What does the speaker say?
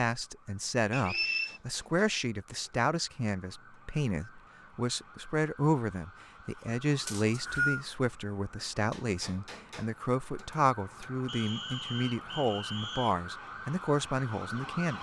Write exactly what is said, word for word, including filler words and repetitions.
cast and set up, a square sheet of the stoutest canvas, painted, was spread over them, the edges laced to the swifter with the stout lacing, and the crowfoot toggled through the intermediate holes in the bars and the corresponding holes in the canvas.